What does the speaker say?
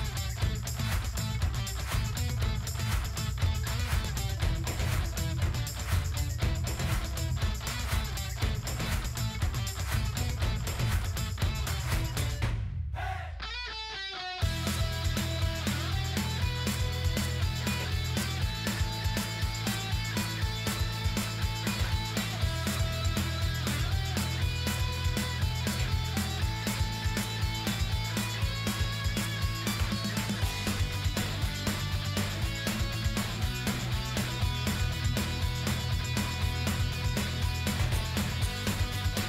(no speech)